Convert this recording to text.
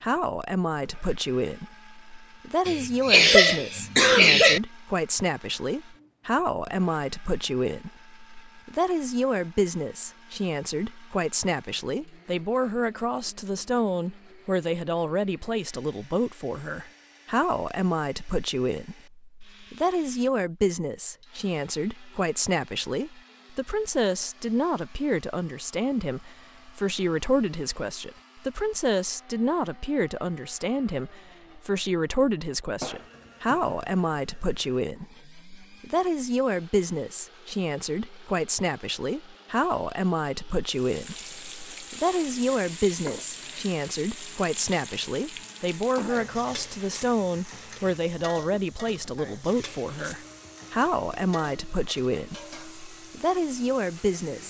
How am I to put you in? That is your business, he answered, quite snappishly. How am I to put you in? That is your business, she answered, quite snappishly. They bore her across to the stone, where they had already placed a little boat for her. How am I to put you in? That is your business, she answered, quite snappishly. The princess did not appear to understand him, for she retorted his question. The princess did not appear to understand him, for she retorted his question. How am I to put you in? That is your business, she answered, quite snappishly. How am I to put you in? That is your business, she answered, quite snappishly. They bore her across to the stone, where they had already placed a little boat for her. How am I to put you in? That is your business,